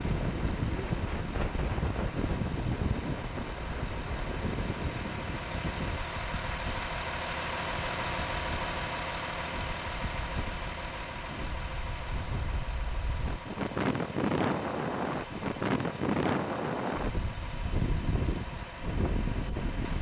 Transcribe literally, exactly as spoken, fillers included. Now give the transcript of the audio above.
(no speech)